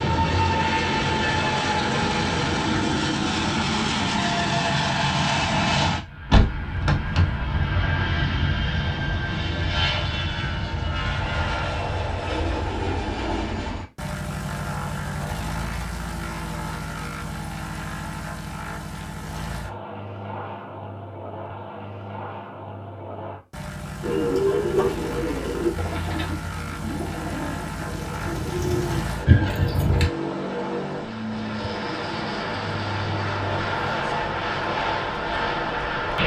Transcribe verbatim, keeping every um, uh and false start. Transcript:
(no speech)